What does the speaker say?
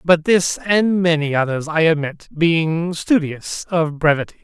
but this and many others I omit, being studious of brevity.